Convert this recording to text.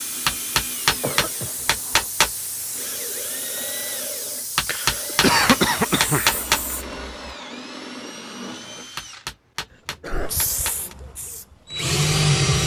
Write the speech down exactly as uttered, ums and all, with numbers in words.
(no speech)